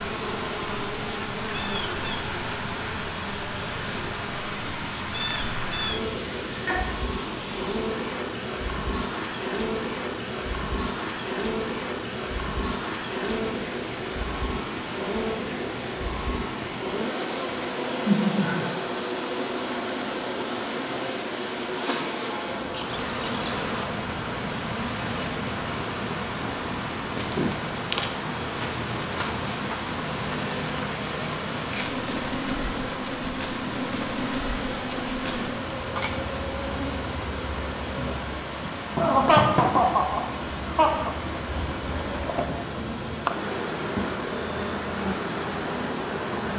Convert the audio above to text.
(no speech)